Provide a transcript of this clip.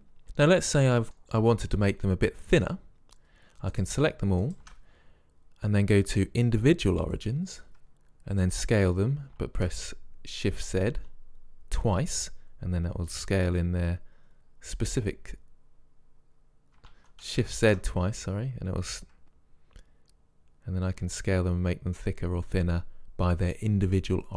Now let's say I wanted to make them a bit thinner. I can select them all and then go to individual origins and then scale them, but press Shift Z twice, and then that will scale in their specific Shift Z twice, sorry, and then I can scale them and make them thicker or thinner by their individual